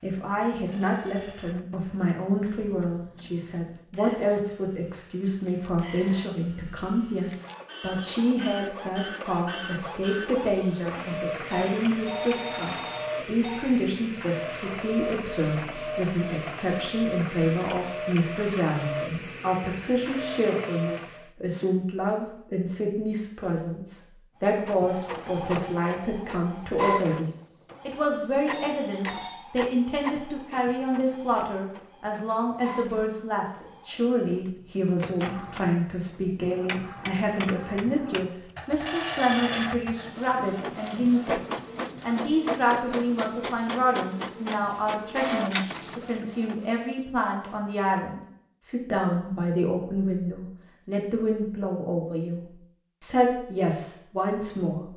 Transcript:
"If I had not left her of my own free will," she said, "what else would excuse me for venturing to come here?" But she had thus far escaped the danger of exciting his distrust. These conditions were strictly observed, with an exception in favor of Mr. Sarrazin. Artificial cheerfulness assumed love in Sydney's presence. That was what his life had come to already. It was very evident they intended to carry on this flutter as long as the birds lasted. "Surely," he resumed, trying to speak gaily, "I haven't offended you." Mr. Schlemmer introduced rabbits and guinea pigs, and these rapidly multiplying rodents now are threatening to consume every plant on the island. "Sit down by the open window. Let the wind blow over you." Said yes once more.